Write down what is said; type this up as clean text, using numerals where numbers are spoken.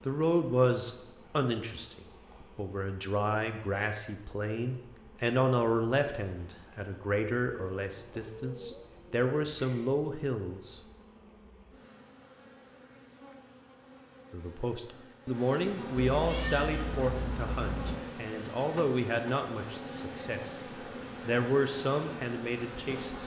The road was uninteresting, over a dry, grassy plain, and on our left hand, at a greater or less distance, there were some low hills. The post. In the morning, we all sallied forth to hunt, and although we had not much success, there were some animated chases.